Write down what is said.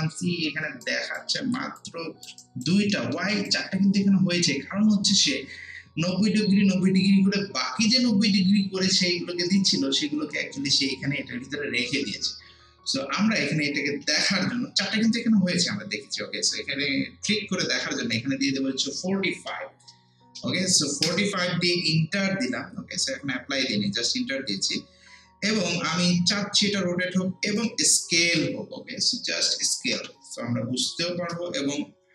C এখানে দেখাচ্ছে মাত্র 2টা, ওয়াই 4টা কিন্তু এখানে হয়েছে। কারণ হচ্ছে সে 90 ডিগ্রি করে বাকি যে 90 ডিগ্রি করে সেইগুলোকে দিচ্ছিল সেগুলোকে অ্যাকচুয়ালি সে এখানে এটার ভিতরে রেখে দিয়েছে। সো আমরা এখানে এটাকে দেখার জন্য 4টা কিন্তু এখানে হয়েছে আমরা দেখেছি। ওকে, সো এখানে ক্লিক করে দেখার জন্য এখানে দিয়ে দেবো হচ্ছে 45। ওকে, সো 45 দিয়ে ইন্টার দিলাম। ওকে, সো এখানে অ্যাপ্লাই দিইনি, জাস্ট ইন্টার দিয়েছি এবং আমি চাচ্ছি এটা রোটেট হোক এবং স্কেল হোক। ওকে, সো জাস্ট স্কেল, সো আমরা বুঝতেও পারবো এবং